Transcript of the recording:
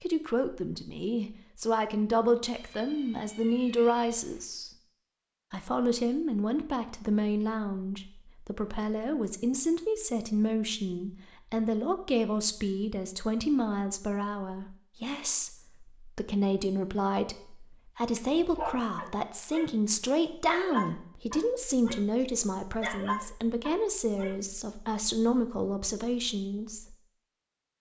Could you quote them to me, so I can double-check them as the need arises?" I followed him and went back to the main lounge. The propeller was instantly set in motion, and the log gave our speed as 20 miles per hour. "Yes," the Canadian replied. "A disabled craft that's sinking straight down." He didn't seem to notice my presence and began a series of astronomical observations.